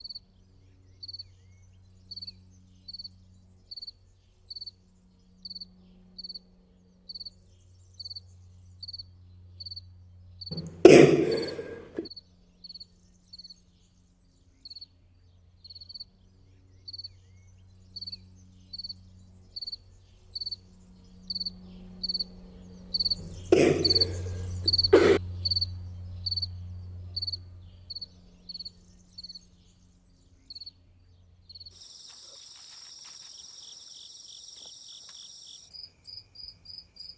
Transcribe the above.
(no speech)